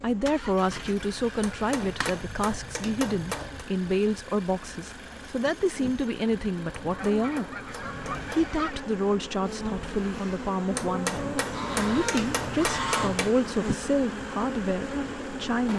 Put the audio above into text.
I therefore ask you to so contrive it that the casks be hidden in bales or boxes, so that they seem to be anything but what they are." He tapped the rolled charts thoughtfully on the palm of one hand, and looking, Chris saw bolts of silk, hardware, china,